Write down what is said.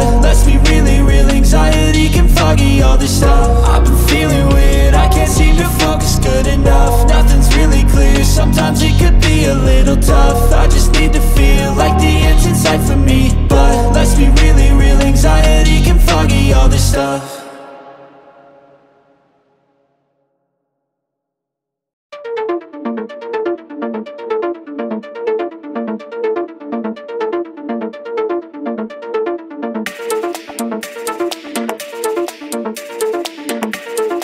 Let's be real, anxiety can foggy all this stuff. I've been feeling weird, I can't seem to focus good enough. Nothing's really clear, sometimes it could be a little tough. I just need to feel like the end's in sight for me. But let's be real, anxiety can foggy all this stuff.